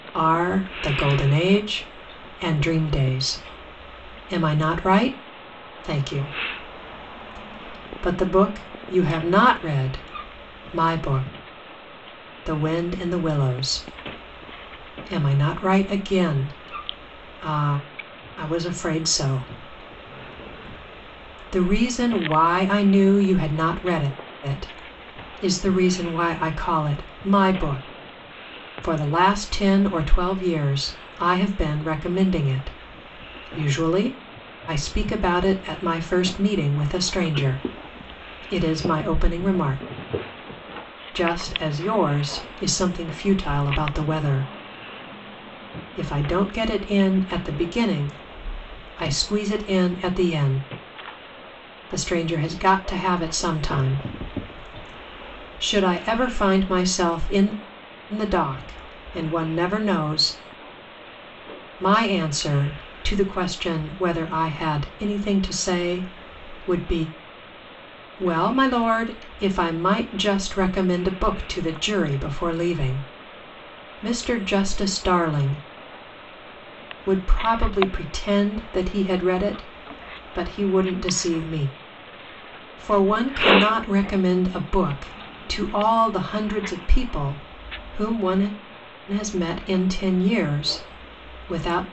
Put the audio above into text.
are the Golden Age and Dream Days. Am I not right? Thank you. But the book you have not read, my book, The Wind in the Willows. Am I not right again? I was afraid so. The reason why I knew you had not read it is the reason why I call it my book. For the last 10 or 12 years, I have been recommending it. Usually, I speak about it at my first meeting with a stranger. It is my opening remark. Just as yours is something futile about the weather. If I don't get it in at the beginning, I squeeze it in at the end. The stranger has got to have it sometime. Should I ever find myself in the dock, and one never knows, my answer to the question whether I had anything to say would be, well, my lord, if I might just recommend a book to the jury before leaving. Mr. Justice Darling would probably pretend that he had read it, but he wouldn't deceive me. For one cannot recommend a book to all the hundreds of people whom one has met in 10 years without